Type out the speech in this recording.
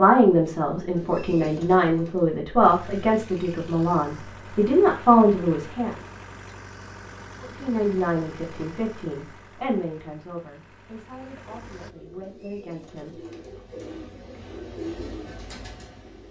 allying themselves in 1499 with Louis XII against the Duke of Milan, they did not fall into Louis's hands. 1499 and 1515, and many times over, they sided ultimately with and against him.